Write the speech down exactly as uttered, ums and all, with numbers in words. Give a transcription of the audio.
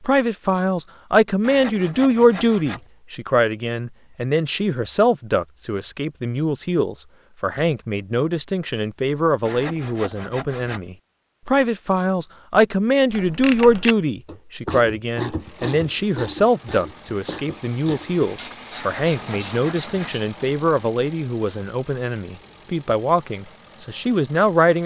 "Private Files, I command you to do your duty!" she cried again, and then she herself ducked to escape the mule's heels, for Hank made no distinction in favor of a lady who was an open enemy. "Private Files, I command you to do your duty!" she cried again, and then she herself ducked to escape the mule's heels, for Hank made no distinction in favor of a lady who was an open enemy. Feet by walking, so she was now riding